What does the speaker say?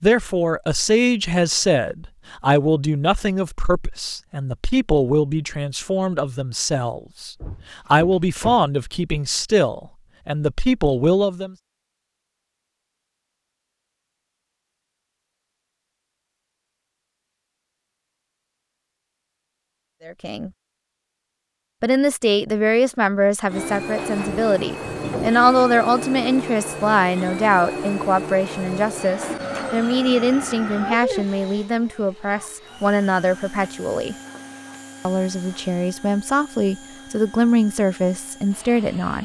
Therefore a sage has said, I will do nothing of purpose, and the people will be transformed of themselves. I will be fond of keeping still, and the people will of themselves. Their king. But in the state, the various members have a separate sensibility, and although their ultimate interests lie, no doubt, in cooperation and justice, their immediate instinct and passion may lead them to oppress one another perpetually. The colors of the cherry swam softly to the glimmering surface and stared at Nod.